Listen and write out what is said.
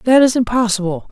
That is impossible.